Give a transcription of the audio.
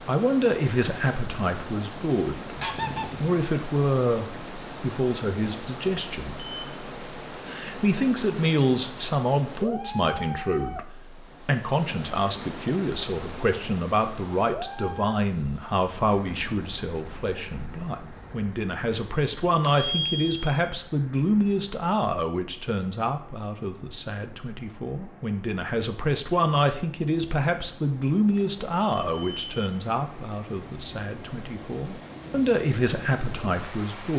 I wonder if his appetite was good, or if also his digestion. Methinks at meals some odd thoughts might intrude, and conscience ask a curious sort of question About the right divine, how far we should sell flesh and blood. When dinner has oppress'd one, I think it is Perhaps the gloomiest hour which turns up Out of the sad 24. When dinner has oppress'd one, I think it is Perhaps the gloomiest hour which turns up Out of the sad 24. I wonder if his appetite was good.